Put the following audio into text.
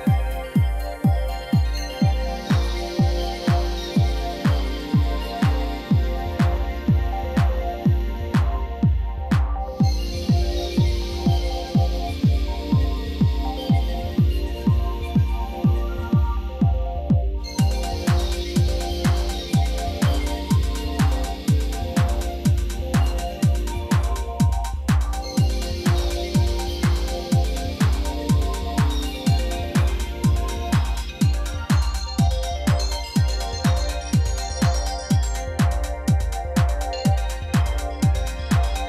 (no speech)